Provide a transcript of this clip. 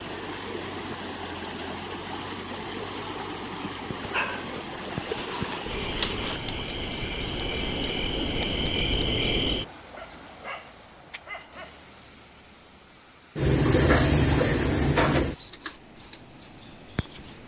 (no speech)